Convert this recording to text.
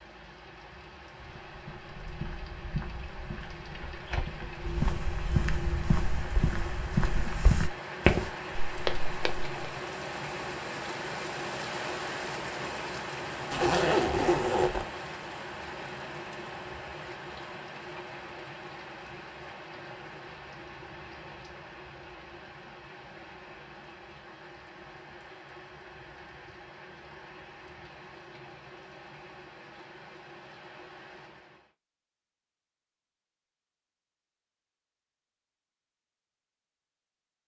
(no speech)